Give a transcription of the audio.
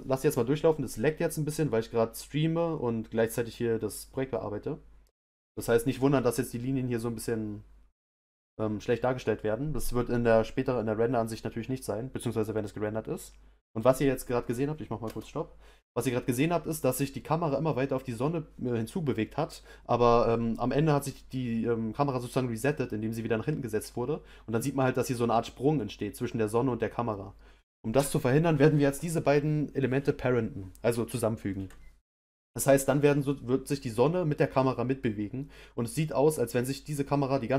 lasse jetzt mal durchlaufen. Das laggt jetzt ein bisschen, weil ich gerade streame und gleichzeitig hier das Projekt bearbeite. Das heißt, nicht wundern, dass jetzt die Linien hier so ein bisschen schlecht dargestellt werden. Das wird später in der Render-Ansicht natürlich nicht sein, beziehungsweise wenn es gerendert ist. Und was ihr jetzt gerade gesehen habt, ich mache mal kurz Stopp. Was ihr gerade gesehen habt, ist, dass sich die Kamera immer weiter auf die Sonne hinzubewegt hat, aber am Ende hat sich die Kamera sozusagen resettet, indem sie wieder nach hinten gesetzt wurde. Und dann sieht man halt, dass hier so eine Art Sprung entsteht zwischen der Sonne und der Kamera. Um das zu verhindern, werden wir jetzt diese beiden Elemente parenten, also zusammenfügen. Das heißt, dann wird sich die Sonne mit der Kamera mitbewegen und es sieht aus, als wenn sich diese Kamera die ganze